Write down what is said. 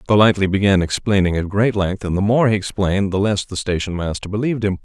Golightly began explaining at great length, and the more he explained, the less the station master believed him.